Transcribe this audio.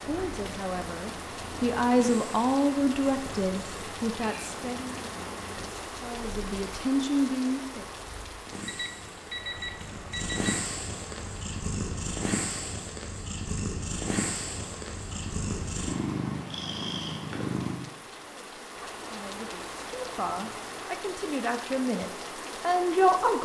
Towards us, however, the eyes of all were directed with that steady pause of the attention being fixed. I continued after a minute, and your uncle